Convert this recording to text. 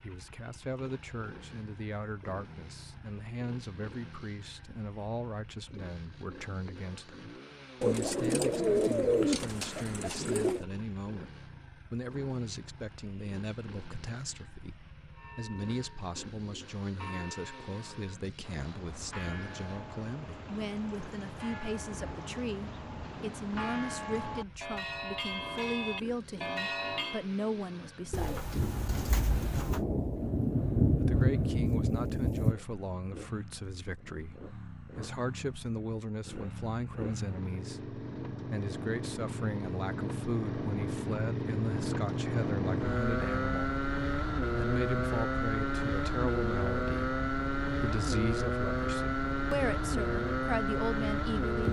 He was cast out of the church into the outer darkness, and the hands of every priest and of all righteous men were turned against him. When you stand expecting the overstrained string to snap at any moment, when everyone is expecting the inevitable catastrophe, as many as possible must join hands as closely as they can to withstand the general calamity. When, within a few paces of the tree, its enormous rifted trunk became fully revealed to him, but no one was beside it. But the great king was not to enjoy for long the fruits of his victory. His hardships in the wilderness when flying from his enemies, and his great suffering and lack of food when he fled in the Scotch heather like a hunted animal, had made him fall prey to a terrible malady, the disease of leprosy. "Wear it, sir," cried the old man eagerly.